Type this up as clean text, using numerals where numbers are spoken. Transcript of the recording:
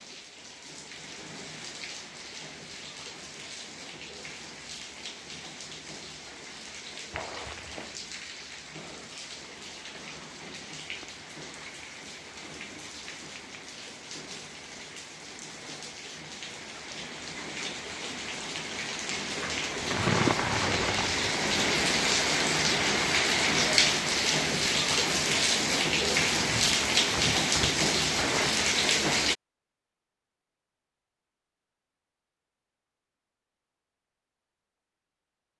(no speech)